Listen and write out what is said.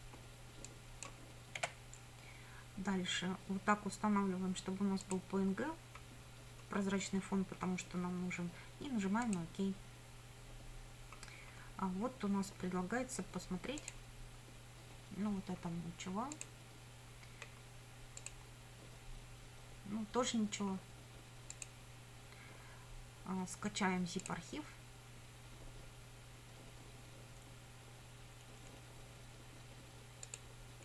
Дальше вот так устанавливаем, чтобы у нас был PNG, прозрачный фон, потому что нам нужен. И нажимаем на ОК. А вот у нас предлагается посмотреть, ну вот это ничего, ну тоже ничего. Скачаем zip архив.